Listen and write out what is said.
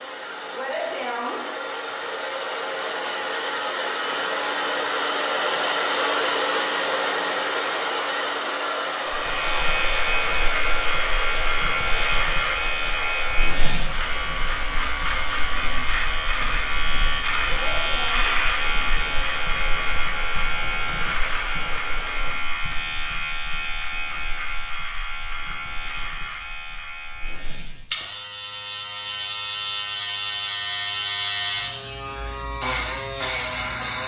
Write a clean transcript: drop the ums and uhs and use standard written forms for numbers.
Let it down.